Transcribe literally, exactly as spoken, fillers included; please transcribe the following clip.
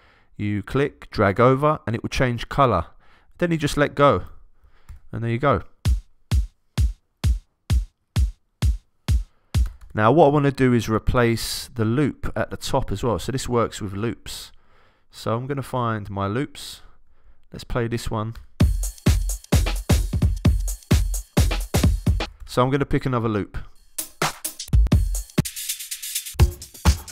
You click, drag over, and it will change color. Then you just let go, and there you go. Now what I want to do is replace the loop at the top as well. So this works with loops. So I'm going to find my loops. Let's play this one. So I'm going to pick another loop.